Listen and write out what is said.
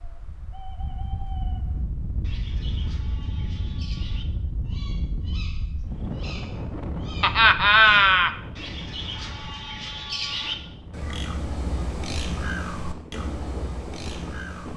(no speech)